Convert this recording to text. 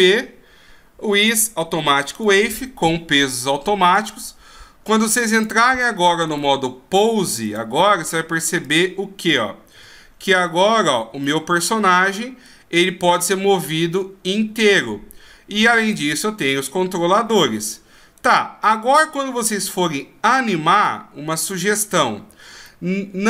with Automatic Wave, com pesos automáticos. Quando vocês entrarem agora no modo Pose, agora você vai perceber o que, ó? Que agora, ó, o meu personagem, ele pode ser movido inteiro. E além disso, eu tenho os controladores. Tá, agora quando vocês forem animar, uma sugestão.